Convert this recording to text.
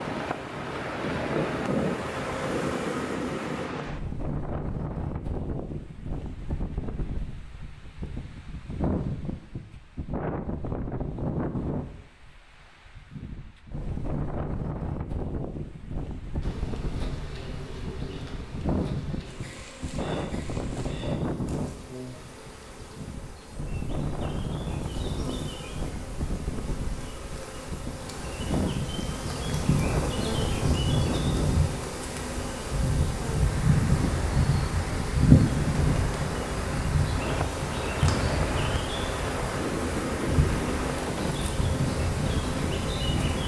(no speech)